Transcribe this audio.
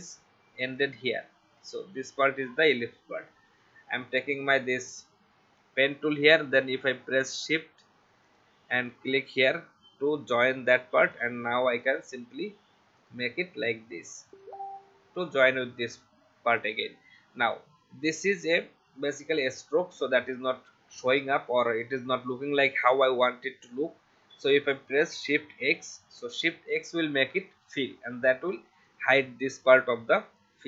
is ended here. So this part is the ellipse part. I am taking my this pen tool here, then if I press shift and click here to join that part, and now I can simply make it like this to join with this part again. Now this is a basically a stroke, so that is not showing up, or it is not looking like how I want it to look. So if I press shift X, so shift X will make it fill, and that will hide this part of the